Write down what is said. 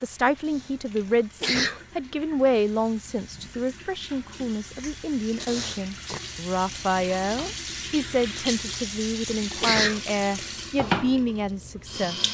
The stifling heat of the Red Sea had given way long since to the refreshing coolness of the Indian Ocean. "Raphael?" he said tentatively with an inquiring air, yet beaming at his success.